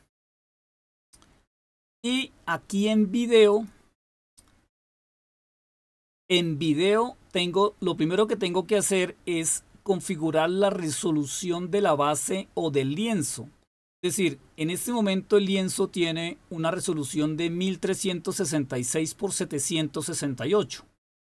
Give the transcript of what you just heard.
Y aquí en video lo primero que tengo que hacer es configurar la resolución de la base o del lienzo. Es decir, en este momento el lienzo tiene una resolución de 1366 por 768.